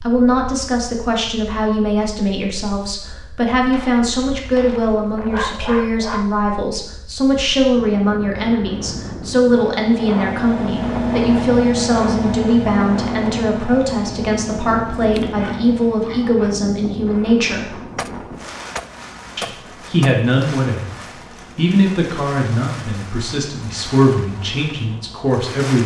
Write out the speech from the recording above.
I will not discuss the question of how you may estimate yourselves, but have you found so much goodwill among your superiors and rivals, so much chivalry among your enemies, so little envy in their company, that you feel yourselves in duty bound to enter a protest against the part played by the evil of egoism in human nature? He had none whatever. Even if the car had not been persistently swerving and changing its course every